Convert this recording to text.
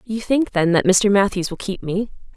You think, then, that Mr. Matthews will keep me?